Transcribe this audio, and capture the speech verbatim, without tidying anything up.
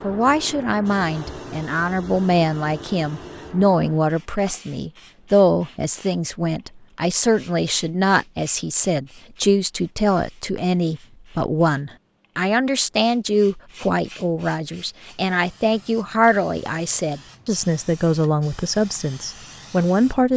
For why should I mind an honourable man like him knowing what oppressed me, though, as things went, I certainly should not, as he said, choose to tell it to any but one? "I understand you quite, Old Rogers, and I thank you heartily," I said. "Consciousness that goes along with the substance. When one part